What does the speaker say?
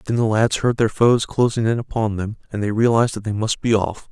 Then the lads heard their foes closing in upon them, and they realized that they must be off.